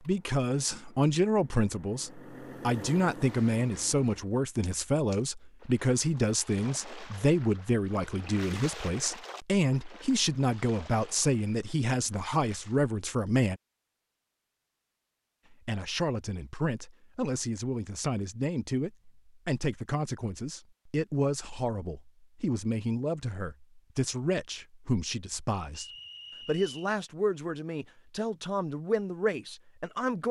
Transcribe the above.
Because, on general principles, I do not think a man is so much worse than his fellows because he does things they would very likely do in his place, and he should not go about saying that he has the highest reverence for a man and a charlatan in print unless he is willing to sign his name to it and take the consequences. It was horrible. He was making love to her, this wretch whom she despised. But his last words were to me, "Tell Tom to win the race, and I'm going